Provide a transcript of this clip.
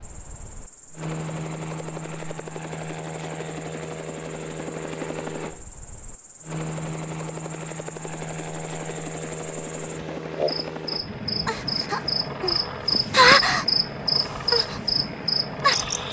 (no speech)